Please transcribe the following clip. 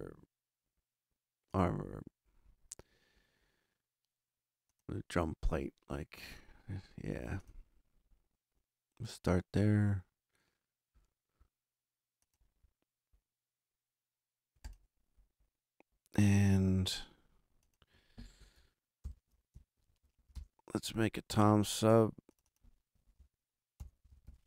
drum plate, like, yeah. Start there. And let's make a tom sub.